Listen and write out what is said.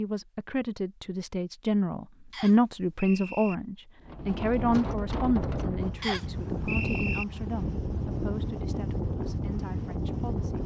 He was accredited to the States General and not to the Prince of Orange, and carried on correspondence and intrigues with the party in Amsterdam, opposed to the Stadholder's anti-French policy.